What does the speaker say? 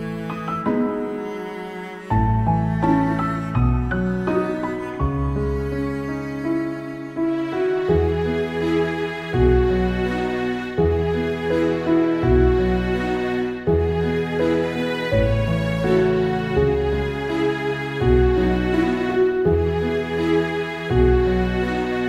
(no speech)